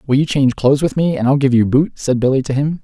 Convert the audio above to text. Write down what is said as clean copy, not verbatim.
"Will you change clothes with me, and I'll give you boot?" said Billy to him.